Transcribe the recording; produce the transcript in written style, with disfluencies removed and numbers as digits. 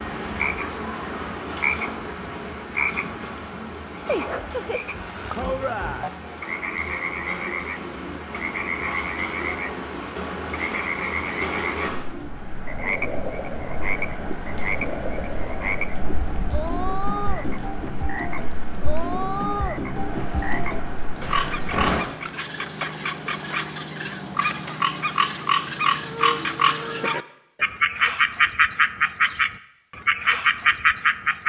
All right.